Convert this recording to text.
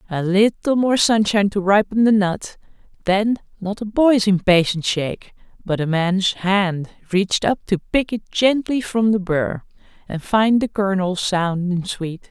A little more sunshine to ripen the nut. Then not a boy's impatient shake, but a man's hand reached up to pick it gently from the burr and find the kernel sound and sweet.